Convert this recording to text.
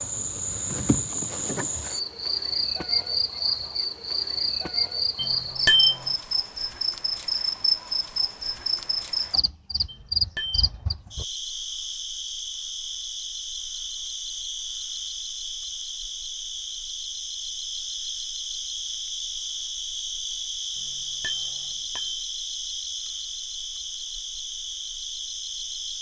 (no speech)